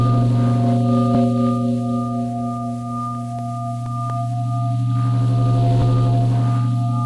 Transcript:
(no speech)